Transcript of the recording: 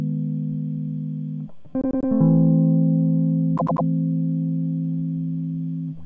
(no speech)